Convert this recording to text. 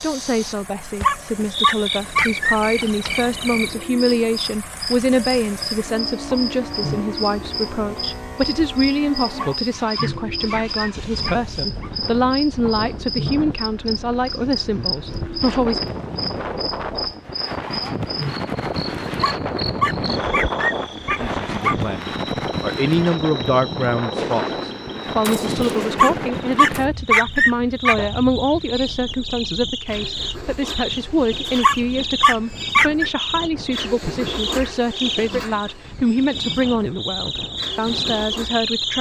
"Don't say so, Bessie," said Mr. Tulliver, whose pride in these first moments of humiliation was in abeyance to the sense of some justice in his wife's reproach. "But it is really impossible to decide this question by a glance at his person. The lines and lights of the human countenance are like other symbols, not always..." Are any number of dark brown spots. While Mrs. Tulliver was talking, it had occurred to the rapid-minded lawyer, among all the other circumstances of the case, that this purchase would, in a few years to come, furnish a highly suitable position for a certain favourite lad whom he meant to bring on in the world. Downstairs was heard with